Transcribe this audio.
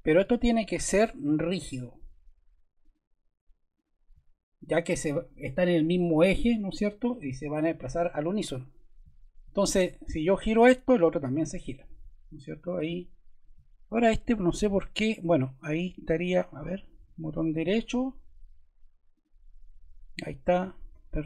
Pero esto tiene que ser rígido, ya que está en el mismo eje, ¿no es cierto? Y se van a desplazar al unísono. Entonces, si yo giro esto, el otro también se gira, ¿no es cierto? Ahí. Ahora este, no sé por qué, bueno, ahí estaría, a ver, botón derecho. Ahí está.